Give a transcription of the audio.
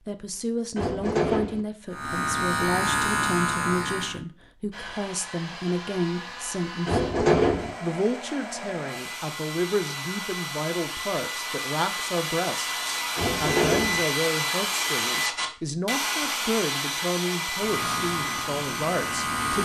Their pursuers, no longer finding their footprints, were obliged to return to the magician, who cursed them and again sent them forth. The vulture tearing at the liver's deep and vital parts that racks our breasts and rends our very heartstrings is not that bird becoming poets who all his arts.